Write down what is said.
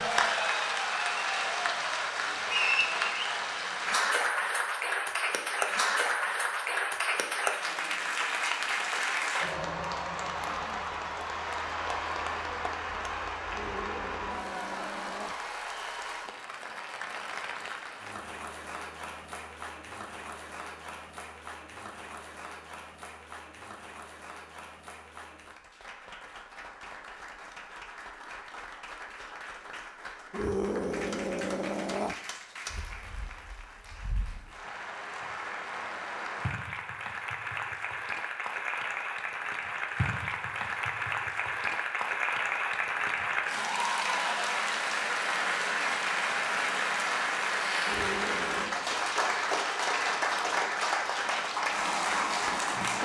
(no speech)